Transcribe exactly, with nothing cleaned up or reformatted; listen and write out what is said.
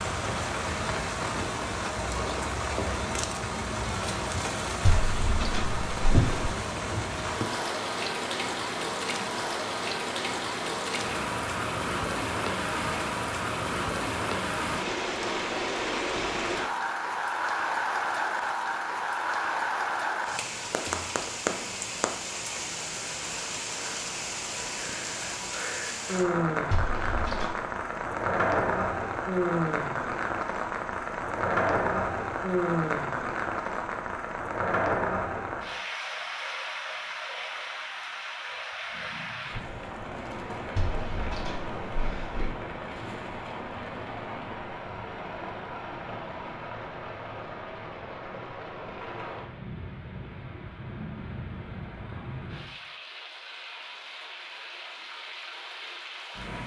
(no speech)